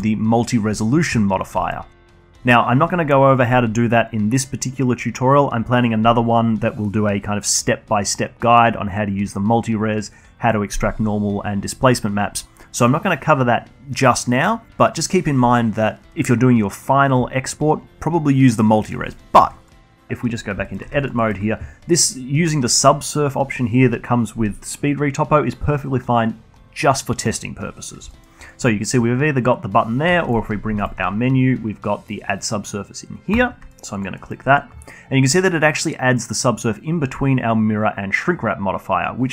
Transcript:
the multi-resolution modifier. Now, I'm not going to go over how to do that in this particular tutorial. I'm planning another one that will do a kind of step-by-step guide on how to use the multi-res, how to extract normal and displacement maps. So I'm not going to cover that just now, but just keep in mind that if you're doing your final export, probably use the multi-res. But if we just go back into edit mode here, this using the subsurf option here that comes with Speed Retopo is perfectly fine just for testing purposes. So you can see we've either got the button there, or if we bring up our menu, we've got the add subsurface in here. So I'm going to click that. And you can see that it actually adds the subsurf in between our mirror and shrink wrap modifier, which